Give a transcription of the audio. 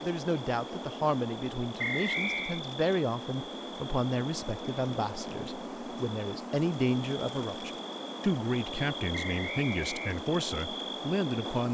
There is no doubt that the harmony between two nations depends very often upon their respective ambassadors, when there is any danger of a rupture. Two great captains named Hengist and Horsa landed upon